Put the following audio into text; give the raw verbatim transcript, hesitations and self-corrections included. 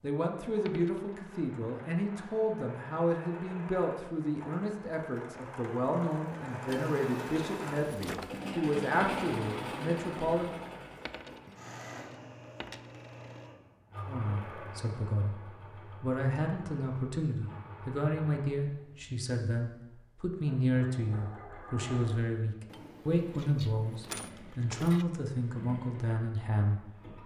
They went through the beautiful cathedral, and he told them how it had been built through the earnest efforts of the well-known and venerated Bishop Medley, who was afterward Metropolitan. Oh no, said Pagoda. But I hadn't an opportunity. Pagoda, my dear, she said then, put me nearer to you, for she was very weak. Wake when it blows, and tremble to think of Uncle Dan and Ham